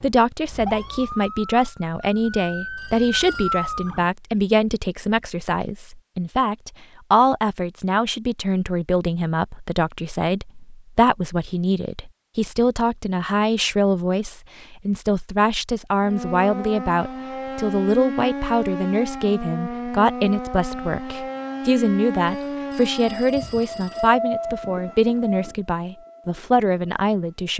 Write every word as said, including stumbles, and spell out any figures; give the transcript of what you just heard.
The doctor said that Keith might be dressed now any day, that he should be dressed in fact, and begin to take some exercise. In fact, all efforts now should be turned toward building him up, the doctor said. That was what he needed. He still talked in a high, shrill voice, and still thrashed his arms wildly about, till the little white powder the nurse gave him got in its blessed work. Susan knew that, for she had heard his voice not five minutes before, bidding the nurse goodbye, the flutter of an eyelid to show